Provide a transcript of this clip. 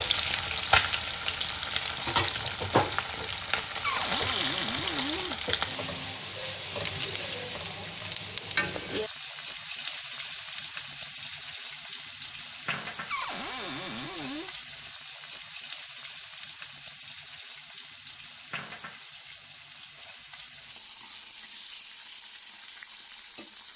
(no speech)